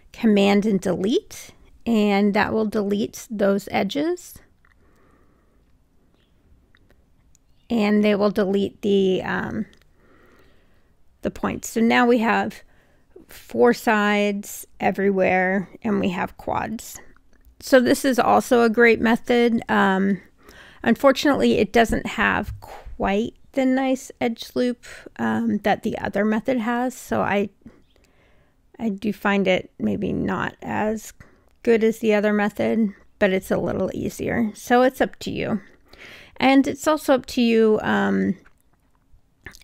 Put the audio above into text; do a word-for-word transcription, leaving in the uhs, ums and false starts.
Command and delete, and that will delete those edges. And they will delete the, um, the points. So now we have four sides everywhere, and we have quads. So this is also a great method. Um, unfortunately, it doesn't have quite the nice edge loop um, that the other method has. So I, I do find it maybe not as good as the other method, but it's a little easier. So it's up to you. And it's also up to you um,